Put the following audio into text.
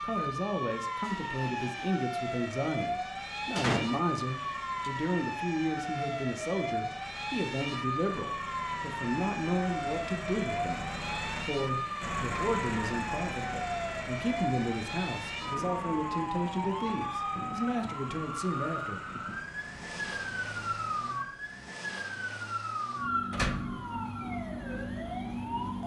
Carter has always contemplated his ingots with anxiety. Not as a miser, for during the few years he had been a soldier, he had learned to be liberal, but from not knowing what to do with them. For the hoarding was unprofitable, and keeping them in his house was offering a temptation to thieves. His master returned soon after.